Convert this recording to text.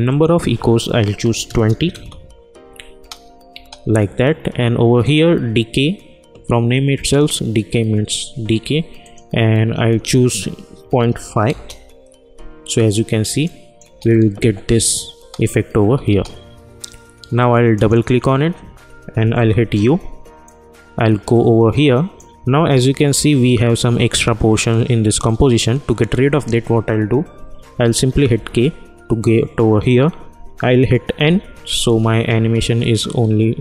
Number of echoes I'll choose 20, like that. And over here decay, from name itself decay means decay, and I'll choose 0.5. so as you can see we will get this effect over here. Now I'll double click on it and I'll hit U. I'll go over here. Now as you can see we have some extra portion in this composition. To get rid of that, what I'll do, I'll simply hit K. To get over here I'll hit N, so my animation is only